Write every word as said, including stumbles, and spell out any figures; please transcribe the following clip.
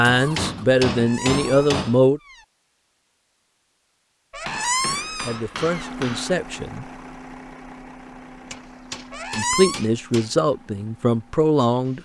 Lines better than any other mode. At the first conception, completeness resulting from prolonged